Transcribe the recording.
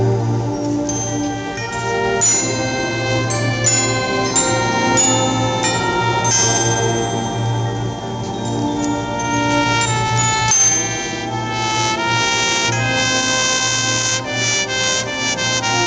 (no speech)